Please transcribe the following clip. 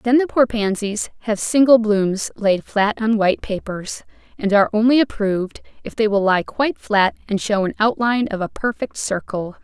Then the poor pansies have single blooms laid flat on white papers, and are only approved if they will lie quite flat and show an outline of a perfect circle.